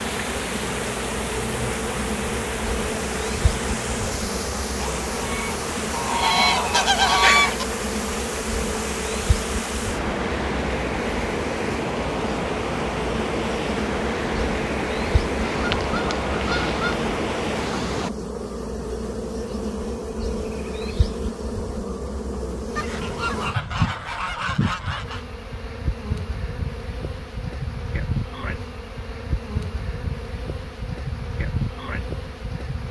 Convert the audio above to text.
(no speech)